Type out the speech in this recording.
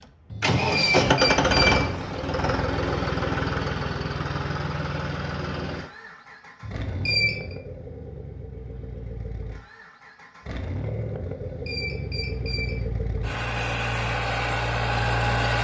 (no speech)